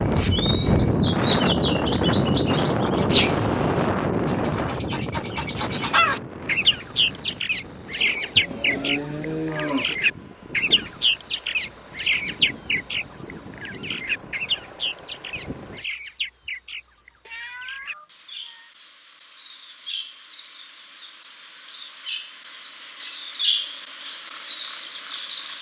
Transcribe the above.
(no speech)